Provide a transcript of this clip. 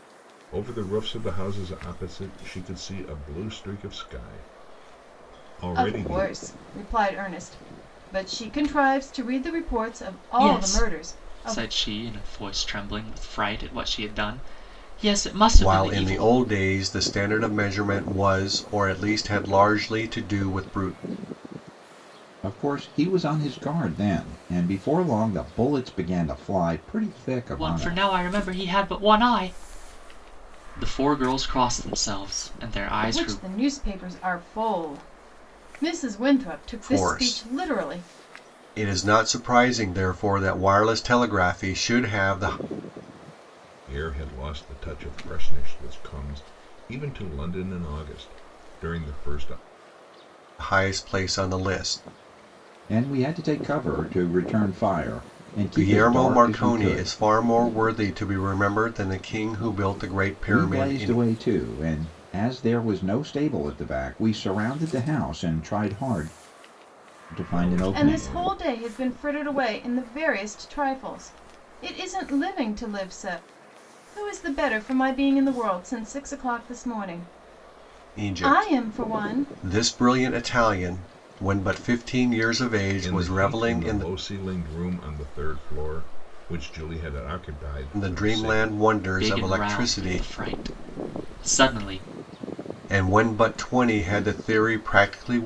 Over the roofs of the houses opposite, she could see a blue streak of sky. Of course, replied Ernest. But she contrives to read the reports of all the murders. Said she, in a voice trembling with fright at what she had done. Yes, it must have been the evil. While in the old days the standard of measurement was, or at least had largely to do with brute. Of course, he was on his guard then, and before long the bullets began to fly pretty thick upon him. For now I remember he had but one eye. The four girls crossed themselves, and their eyes grew... Which the newspapers are full. Mrs. Winthrop took this speech literally. It is not surprising, therefore, that wireless telegraphy should have the... The air had lost the touch of freshness which comes even to London in August, during the first... highest place on the list. And we had to take cover to return fire. And Guillermo Marconi is far more worthy to be remembered than the king who built the Great Pyramid. We blazed away too, and as there was no stable at the back, we surrounded the house and tried hard to find an opening. And this whole day has been frittered away in the veriest trifles. It isn't living to live so. Who is the better for my being in the world since 6 o'clock this morning? Egypt. I am, for one. This brilliant Italian, when but 15 years of age, was reveling in the low-ceilinged room on the 3rd floor, which Julie had occupied. The dreamland wonders of electricity. Suddenly. And when but 20 had the theory practically